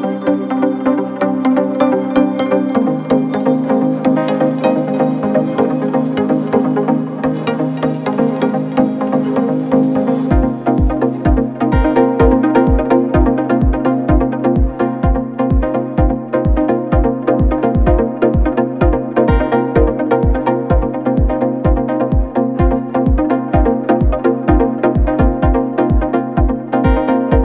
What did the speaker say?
(no speech)